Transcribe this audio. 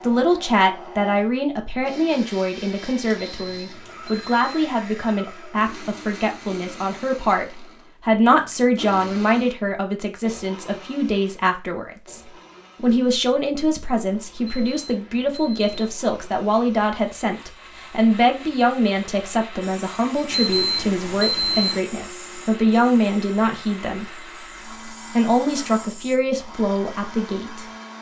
The little chat that Irene apparently enjoyed in the conservatory would gladly have become an act of forgetfulness on her part, had not Sir John reminded her of its existence a few days afterwards. When he was shown into his presence, he produced the beautiful gift of silks that Wali Dad had sent, and begged the young man to accept them as a humble tribute to his worth and greatness. But the young man did not heed them, and only struck a furious blow at the gate.